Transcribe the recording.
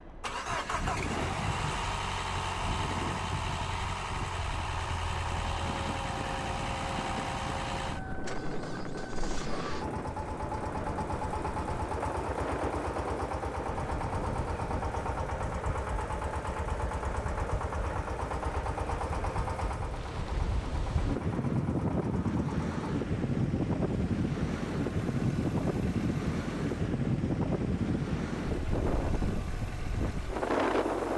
(no speech)